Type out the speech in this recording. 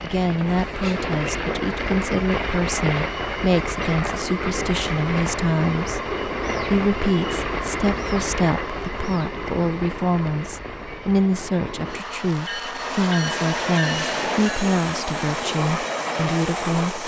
Again, in that protest which each considerate person makes against the superstition of these times, he repeats, step for step, the part of old reformers, and in the search after truth finds, like them, new paths to virtue and beautiful